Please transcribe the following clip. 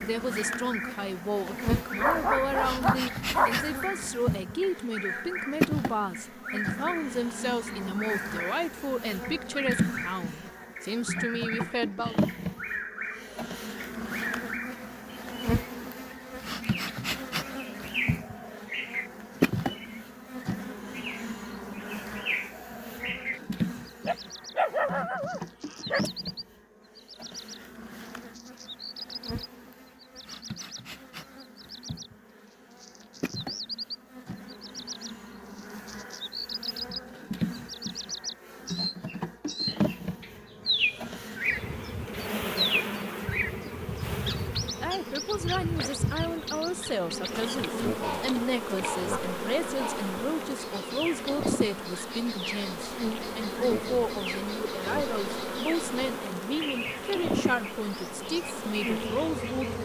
There was a strong high wall, a pink marble around it, and they passed through a gate made of pink metal bars and found themselves in a most delightful and picturesque town. Seems to me we've heard about it. Running this island ourselves after this, and necklaces and bracelets and brooches of rose gold set with pink gems, and all four of the new arrivals, both men and women, carried sharp-pointed sticks made of rosewood